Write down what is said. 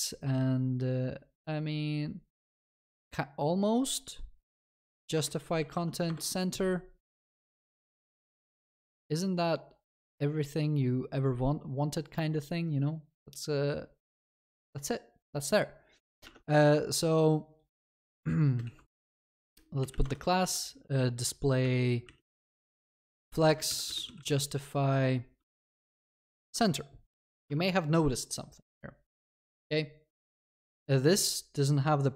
and I mean, almost justify content center. Isn't that everything you ever wanted kind of thing, you know? That's it. That's there. So let's put the class display flex justify center. You may have noticed something here. Okay, this doesn't have the